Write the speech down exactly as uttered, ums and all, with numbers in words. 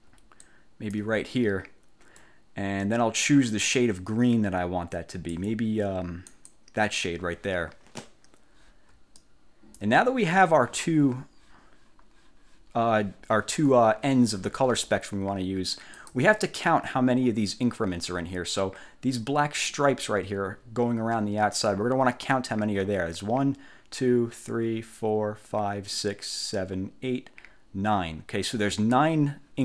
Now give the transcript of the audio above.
maybe right here. And then I'll choose the shade of green that I want that to be. Maybe um, that shade right there. And now that we have our two, uh, our two uh, ends of the color spectrum we want to use, we have to count how many of these increments are in here. So these black stripes right here going around the outside, we're going to want to count how many are there. There's one, two, three, four, five, six, seven, eight, nine. Okay, so there's nine increments.